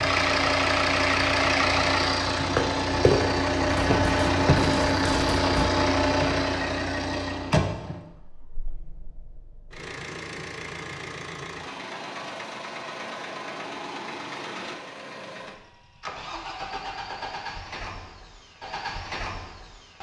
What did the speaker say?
(no speech)